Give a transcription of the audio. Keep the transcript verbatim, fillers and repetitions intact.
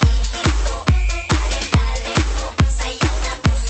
(no speech)